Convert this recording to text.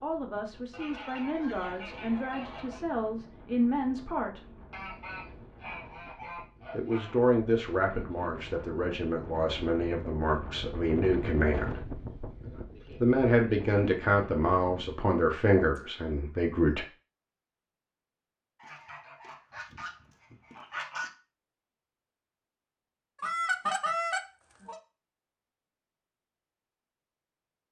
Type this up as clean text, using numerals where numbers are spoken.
All of us were seized by men guards and dragged to cells in men's part. It was during this rapid march that the regiment lost many of the marks of a new command. The men had begun to count the miles upon their fingers, and they grew